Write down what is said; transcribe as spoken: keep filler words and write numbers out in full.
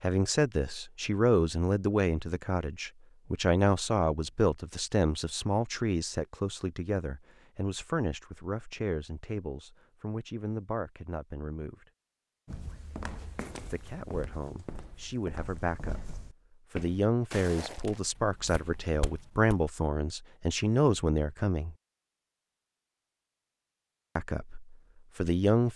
Having said this, she rose and led the way into the cottage, which I now saw was built of the stems of small trees set closely together, and was furnished with rough chairs and tables from which even the bark had not been removed. If the cat were at home, she would have her back up, for the young fairies pull the sparks out of her tail with bramble thorns, and she knows when they are coming. Back up, for the young